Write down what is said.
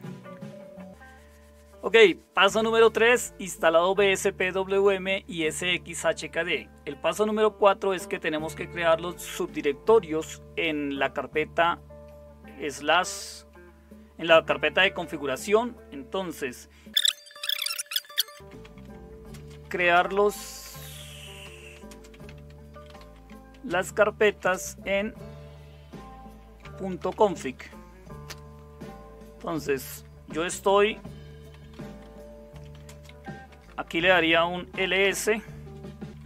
Ok, paso número 3, instalado BSPWM y SXHKD. El paso número 4 es que tenemos que crear los subdirectorios en la carpeta de configuración. Entonces, crear las carpetas en .config. Entonces, yo estoy aquí, le daría un ls